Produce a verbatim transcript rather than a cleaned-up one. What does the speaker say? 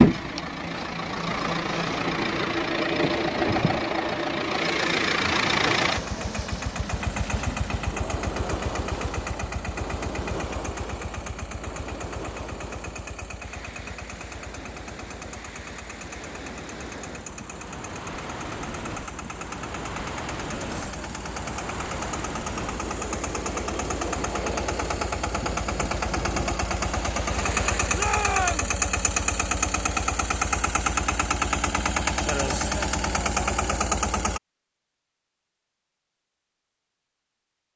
Terus